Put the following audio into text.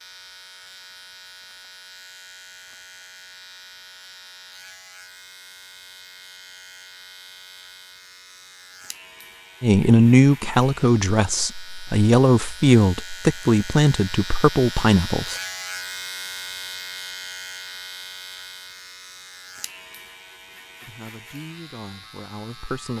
In a new calico dress, a yellow field thickly planted to purple pineapples. We have a due regard for our personal